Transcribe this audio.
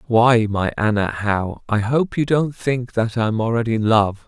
Why, my Anna, how? I hope you don't think that I'm already in love.